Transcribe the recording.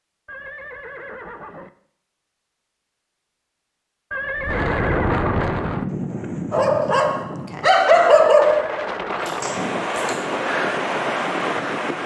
Okay.